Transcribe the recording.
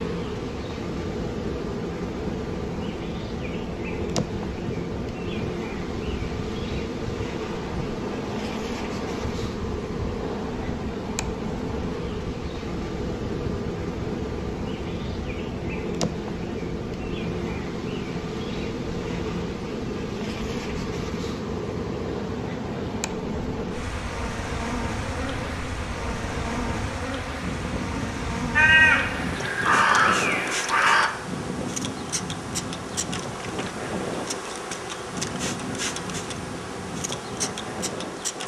(no speech)